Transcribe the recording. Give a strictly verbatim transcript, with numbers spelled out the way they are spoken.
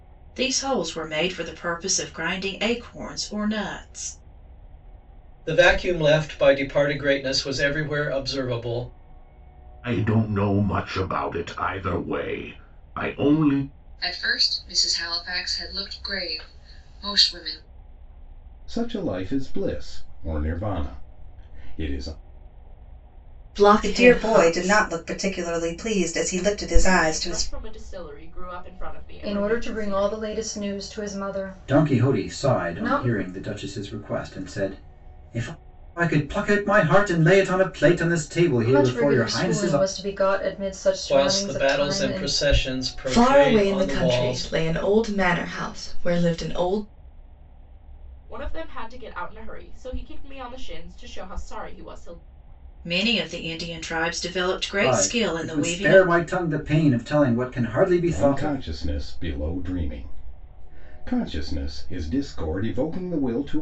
These holes were made for the purpose of grinding acorns or nuts. The vacuum left by departed greatness was everywhere observable. I don't know much about it either way. I only... At first, Missus Halifax had looked grave. Most women... Such a life is bliss, or nirvana. It is... The dear boy did not look particularly pleased as he lifted his eyes to his... From a distillery grew up in front of me. In order to bring all the latest news to his mother. Don Quixote sighed on no. hearing the Duchess's request and said, If I could pluck out my heart and lay it on a plate on this table here before your highnesses... was to be got amid such surroundings Whilst the battles and, and processions Far away in the, the country walls. lay an old manor house where lived an old... One of them had to get out in a hurry, so he kicked me on the shins to show how sorry he was to... Many of the Indian tribes developed great I skill in the weaving spare of... my tongue the pain of telling what can hardly be thought of. Consciousness below dreaming. Consciousness is discord evoking the will to